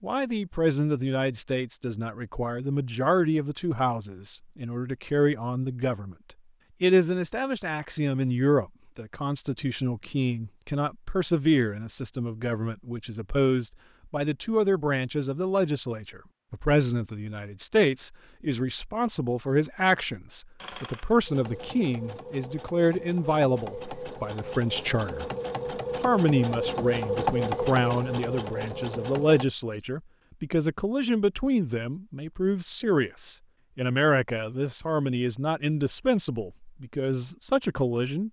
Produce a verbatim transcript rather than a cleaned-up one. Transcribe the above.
why the President of the United States does not require the majority of the two houses in order to carry on the government. It is an established axiom in Europe that a constitutional king cannot persevere in a system of government which is opposed by the two other branches of the legislature. The President of the United States is responsible for his actions, but the person of the king is declared inviolable by the French Charter. Harmony must reign between the crown and the other branches of the legislature, because a collision between them may prove serious. In America, this harmony is not indispensable, because such a collision